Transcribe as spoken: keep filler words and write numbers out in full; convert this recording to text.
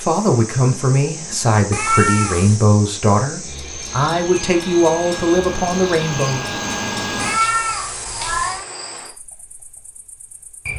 Father would come for me, sighed the pretty rainbow's daughter. I would take you all to live upon the rainbow.